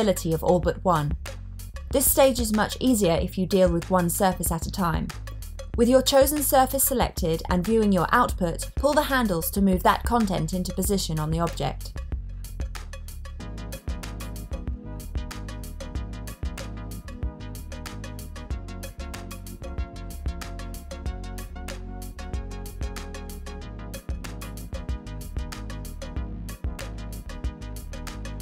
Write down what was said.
ability of all but one. This stage is much easier if you deal with one surface at a time. With your chosen surface selected and viewing your output, pull the handles to move that content into position on the object.